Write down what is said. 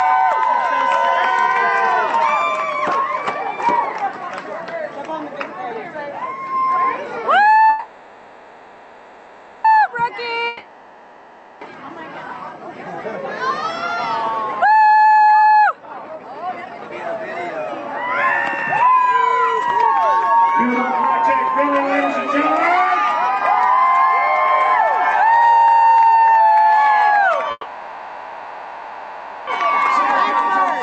(no speech)